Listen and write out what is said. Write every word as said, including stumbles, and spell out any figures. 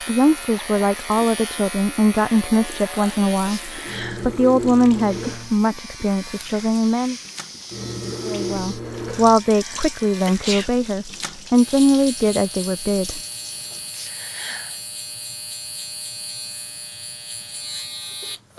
The youngsters were like all other children and got into mischief once in a while, but the old woman had much experience with children and managed very well, while they quickly learned to obey her, and generally did as they were bid.